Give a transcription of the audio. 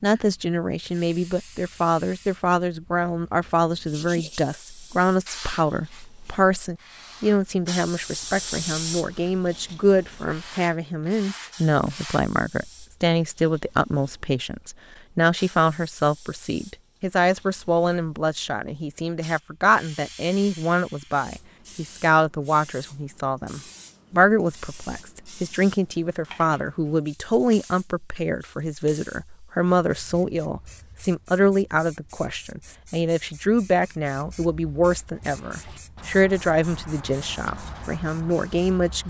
not this generation maybe, but their fathers. Their fathers ground our fathers to the very dust, ground us to powder. Parson, you don't seem to have much respect for him, nor gain much good from having him in. No, replied Margaret, standing still with the utmost patience. Now she found herself perceived. His eyes were swollen and bloodshot, and he seemed to have forgotten that any one was by. He scowled at the watchers when he saw them. Margaret was perplexed. His drinking tea with her father, who would be totally unprepared for his visitor, her mother so ill, seemed utterly out of the question, and yet if she drew back now, it would be worse than ever. Sure to drive him to the gin shop for him, nor gain much